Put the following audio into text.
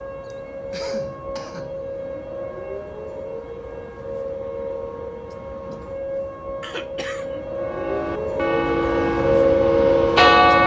(no speech)